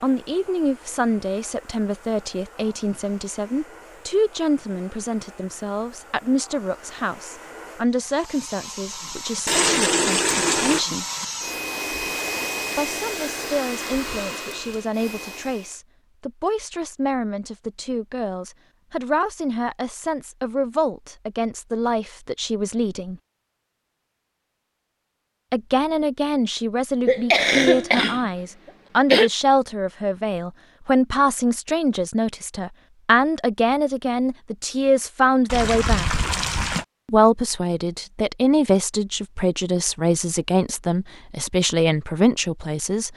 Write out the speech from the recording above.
On the evening of Sunday, September 30th, 1877, two gentlemen presented themselves at Mr. Rook's house, under circumstances which especially excited attention. By some mysterious influence which she was unable to trace, the boisterous merriment of the two girls had roused in her a sense of revolt against the life that she was leading. Again and again she resolutely cleared her eyes, under the shelter of her veil, when passing strangers noticed her, and again the tears found their way back. Well persuaded that any vestige of prejudice raises against them, especially in provincial places,